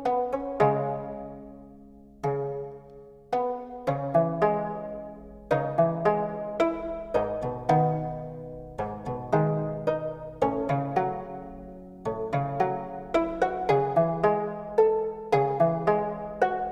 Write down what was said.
(no speech)